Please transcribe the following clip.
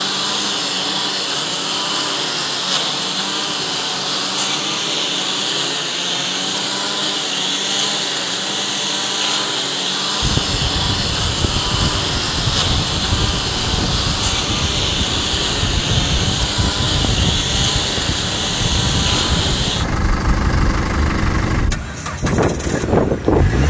(no speech)